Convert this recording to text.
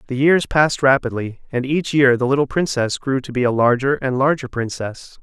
The years passed rapidly, and each year the little princess grew to be a larger and larger princess.